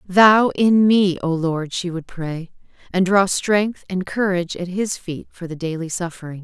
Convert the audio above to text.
"Thou in me, O Lord," she would pray, and draw strength and courage at his feet for the daily suffering.